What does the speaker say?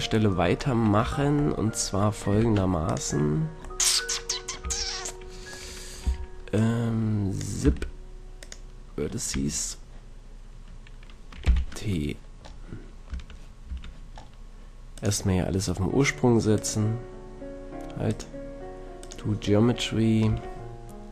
Stelle weitermachen, und zwar folgendermaßen. Zip Vertices T. Erstmal hier alles auf den Ursprung setzen. Halt. To Geometry.